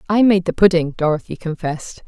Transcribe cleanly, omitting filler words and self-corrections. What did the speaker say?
"I made the pudding," Dorothy confessed.